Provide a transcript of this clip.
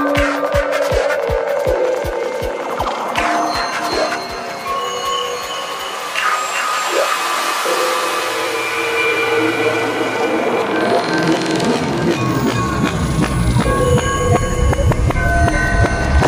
(no speech)